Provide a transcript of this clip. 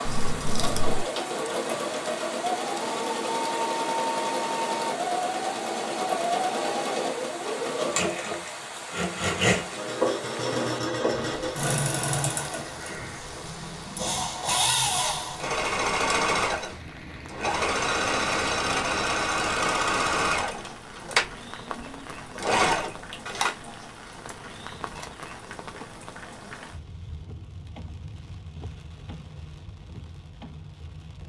(no speech)